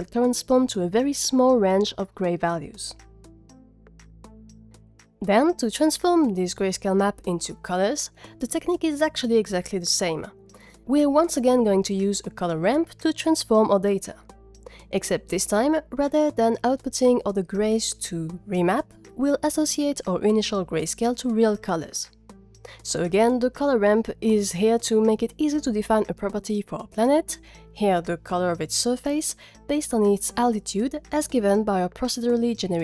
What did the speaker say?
correspond to a very small range of gray values. Then, to transform this grayscale map into colors, the technique is actually exactly the same. We are once again going to use a color ramp to transform our data. Except this time, rather than outputting all the grays to remap, we'll associate our initial grayscale to real colors. So again, the color ramp is here to make it easy to define a property for our planet, here the color of its surface, based on its altitude as given by our procedurally generated